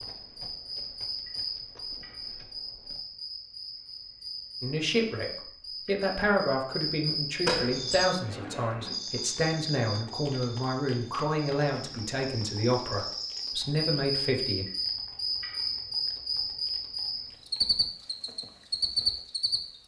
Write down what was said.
In a shipwreck, yet that paragraph could have been written truthfully thousands of times. It stands now in a corner of my room, crying aloud to be taken to the opera. It was never made 50 in.